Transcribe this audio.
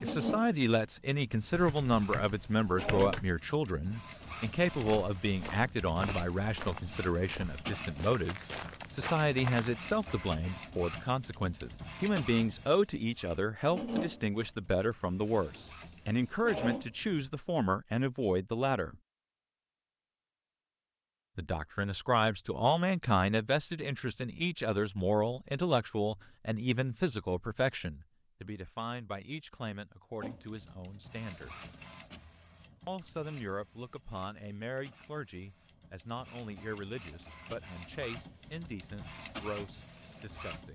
If society lets any considerable number of its members grow up mere children, incapable of being acted on by rational consideration of distant motives, society has itself to blame for the consequences. Human beings owe to each other help to distinguish the better from the worse, and encouragement to choose the former and avoid the latter. The doctrine ascribes to all mankind a vested interest in each other's moral, intellectual, and even physical perfection, to be defined by each claimant according to his own standard. All Southern Europe look upon a married clergy as not only irreligious, but unchaste, indecent, gross, disgusting.